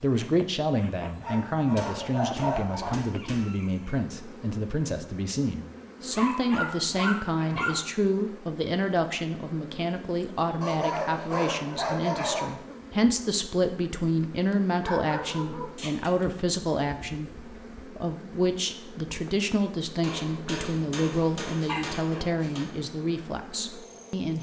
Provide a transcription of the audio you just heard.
There was great shouting then, and crying that the strange champion must come to the king to be made prince, and to the princess to be seen. Something of the same kind is true of the introduction of mechanically automatic operations in industry. Hence the split between inner mental action and outer physical action, of which the traditional distinction between the liberal and the utilitarian is the reflex.